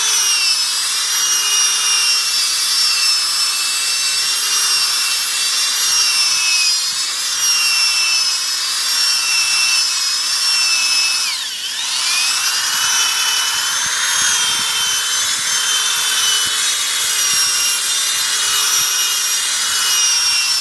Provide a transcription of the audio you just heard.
(no speech)